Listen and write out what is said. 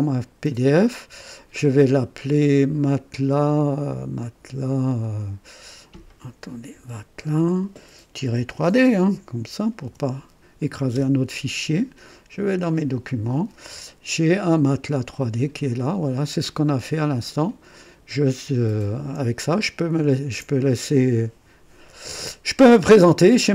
un PDF, je vais l'appeler matelas, attendez, matelas-3D, hein, comme ça, pour pas écraser un autre fichier. Je vais dans mes documents, j'ai un matelas 3D qui est là, voilà, c'est ce qu'on a fait à l'instant. Avec ça, je peux me présenter chez